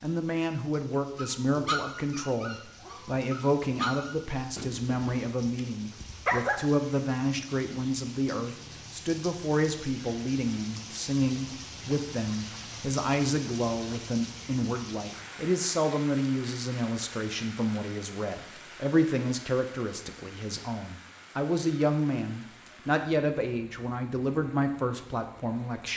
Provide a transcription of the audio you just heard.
and the man who had worked this miracle of control by evoking out of the past his memory of a meeting with two of the vanished great ones of the earth, stood before his people, leading them, singing with them, his eyes aglow with an inward light. It is seldom that he uses an illustration from what he has read. Everything is characteristically his own. I was a young man, not yet of age, when I delivered my first platform lecture.